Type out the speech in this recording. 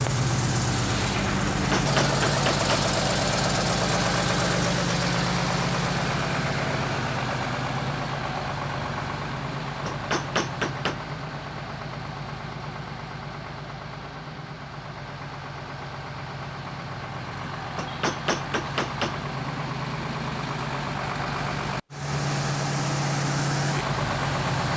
(no speech)